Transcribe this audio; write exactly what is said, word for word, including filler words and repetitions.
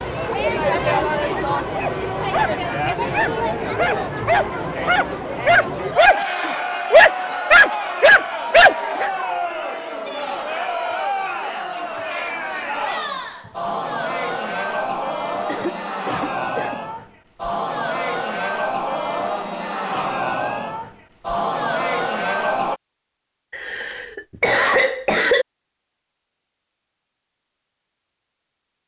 (no speech)